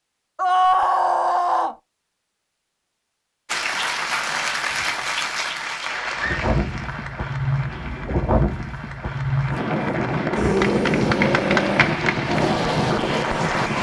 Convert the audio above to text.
(no speech)